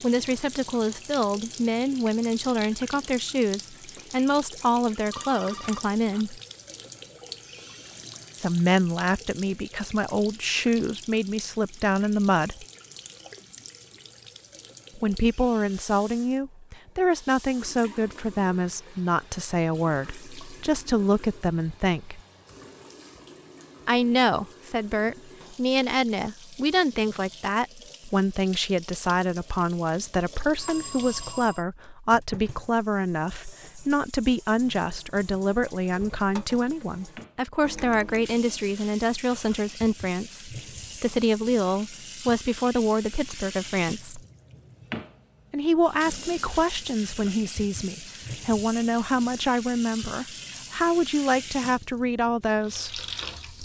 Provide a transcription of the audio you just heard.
When this receptacle is filled, men, women, and children take off their shoes and most all of their clothes and climb in. Some men laughed at me because my old shoes made me slip down in the mud. When people are insulting you, there is nothing so good for them as not to say a word, just to look at them and think. "I know," said Bert. "Me and Edna, we done things like that." One thing she had decided upon was that a person who was clever ought to be clever enough not to be unjust or deliberately unkind to anyone. Of course, there are great industries and industrial centers in France. The city of Lille was before the war the Pittsburgh of France. And he will ask me questions when he sees me. He'll want to know how much I remember. How would you like to have to read all those?